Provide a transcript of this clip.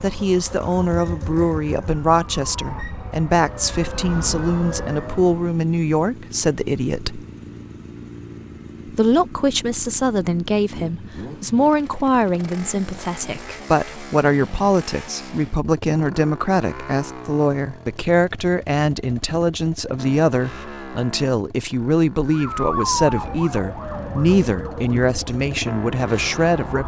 that he is the owner of a brewery up in Rochester and backs 15 saloons and a pool room in New York, said the idiot. The look which Mr. Sutherland gave him was more inquiring than sympathetic. But what are your politics, Republican or Democratic? Asked the lawyer. The character and intelligence of the other, until, if you really believed what was said of either, neither, in your estimation, would have a shred of reputation.